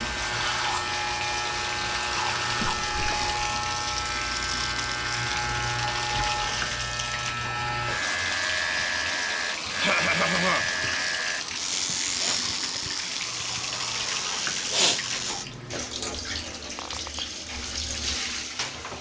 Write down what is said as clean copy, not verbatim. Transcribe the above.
(no speech)